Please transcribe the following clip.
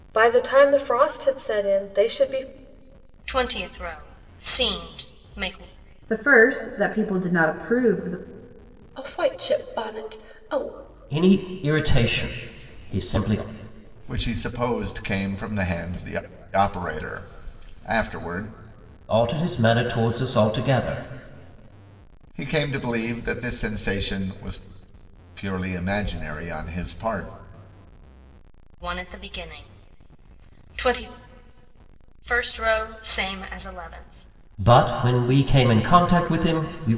By the time the frost had set in, they should be 20th row. Seamed. Make the first that people did not approve. A white chip bonnet. Oh. Any irritation is simply which he supposed came from the hand of the operator. Afterward, altered his manner towards us altogether. He came to believe that this sensation was purely imaginary on his part. One at the beginning. 20. First row, same as 11th. But when we came in contact with him, we